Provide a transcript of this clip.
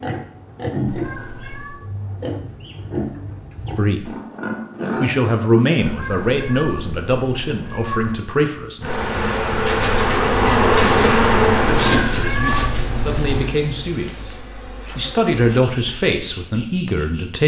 3. We shall have Romain with a red nose and a double chin offering to pray for us. Suddenly became serious. She studied her daughter's face with an eager and attentive